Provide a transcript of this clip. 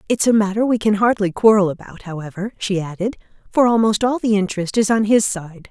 It's a matter we can hardly quarrel about, however," she added, "for almost all the interest is on his side."